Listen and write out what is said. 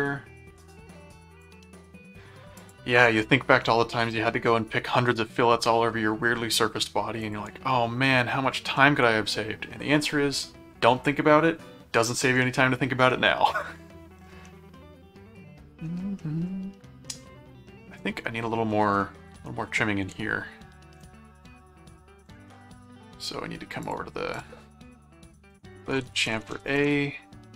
Yeah, you think back to all the times you had to go and pick hundreds of fillets all over your weirdly surfaced body, and you're like, oh man, how much time could I have saved? And the answer is, don't think about it. Doesn't save you any time to think about it now. I think I need a little more trimming in here. So I need to come over to the chamfer A.